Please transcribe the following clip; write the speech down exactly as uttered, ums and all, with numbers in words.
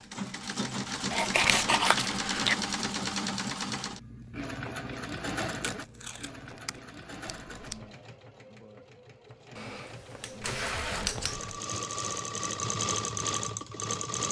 (no speech)